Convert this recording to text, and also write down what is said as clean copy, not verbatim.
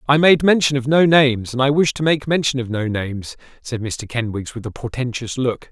"I made mention of no names, and I wish to make mention of no names," said Mr. Kenwigs with a portentous look.